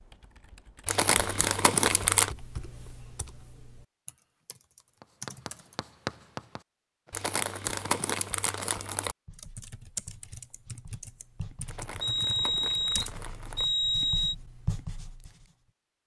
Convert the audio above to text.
(no speech)